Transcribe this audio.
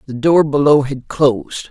The door below had closed.